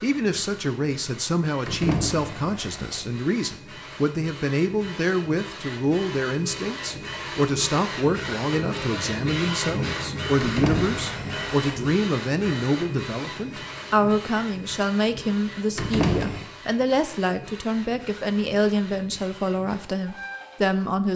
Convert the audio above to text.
Even if such a race had somehow achieved self-consciousness and reason, would they have been able therewith to rule their instincts, or to stop work long enough to examine themselves, or the universe, or to dream of any noble development? Our coming shall make him the speedier, and the less like to turn back if any alien band shall follow after him, them on his